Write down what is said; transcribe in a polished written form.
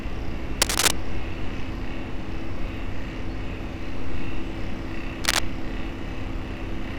(no speech)